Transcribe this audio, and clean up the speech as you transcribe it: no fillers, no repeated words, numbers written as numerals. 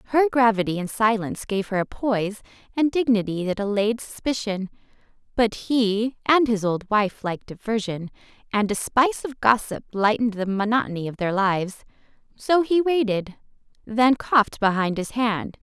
Her gravity and silence gave her a poise and dignity that allayed suspicion. But he and his old wife liked diversion, and a spice of gossip lightened the monotony of their lives. So he waited, then coughed behind his hand.